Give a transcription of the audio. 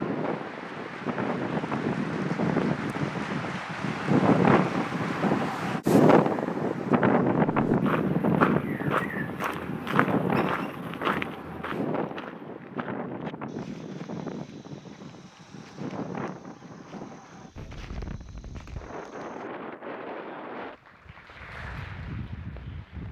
(no speech)